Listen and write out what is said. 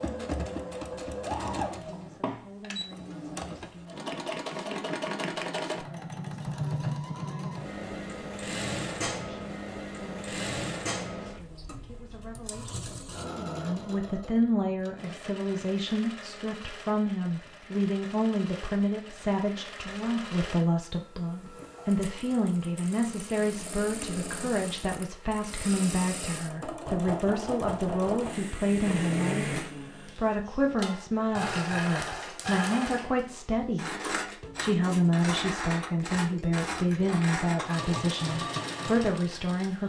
With the thin layer of civilization stripped from him, leaving only the primitive savage drunk with the lust of blood. And the feeling gave a necessary spur to the courage that was fast coming back to her. The reversal of the role he played in her life brought a quivering smile to her lips. "My hands are quite steady." She held him out as she spoke, and then Hubert gave in without opposition, further restoring her